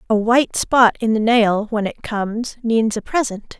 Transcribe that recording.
A white spot in the nail, when it comes, means a present.